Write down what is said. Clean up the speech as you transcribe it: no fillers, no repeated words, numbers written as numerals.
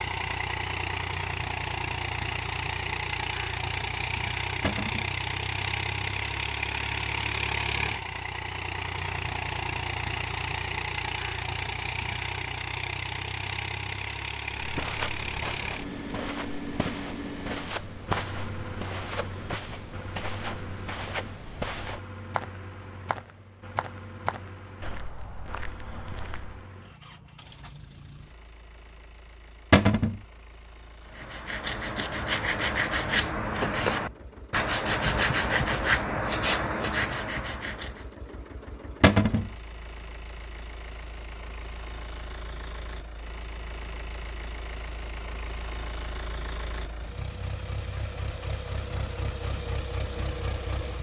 (no speech)